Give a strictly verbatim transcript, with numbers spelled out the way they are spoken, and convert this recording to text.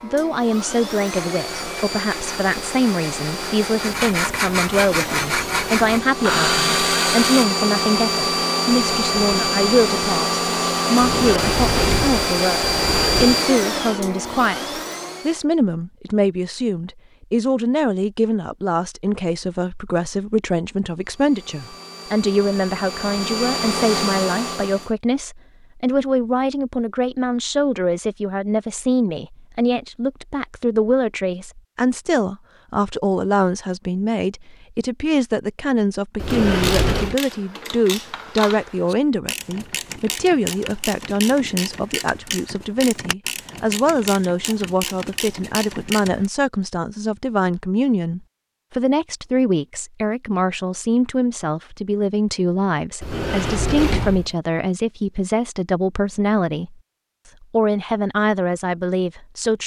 Though I am so blank of wit, or perhaps for that same reason, these little things come and dwell with me, and I am happy about them, and long for nothing better. Mistress Lorna, I will depart. Mark you a hot and powerful word. In full cousin disquiet. This minimum, it may be assumed, is ordinarily given up last in case of a progressive retrenchment of expenditure. And do you remember how kind you were, and saved my life by your quickness? And went away riding upon a great man's shoulder as if you had never seen me, and yet looked back through the willow trees. And still, after all allowance has been made, it appears that the canons of pecuniary reputability do, directly or indirectly, materially affect our notions of the attributes of divinity, as well as our notions of what are the fit and adequate manner and circumstances of divine communion. For the next three weeks, Eric Marshall seemed to himself to be living two lives, as distinct from each other as if he possessed a double personality. Or in heaven either, as I believe, so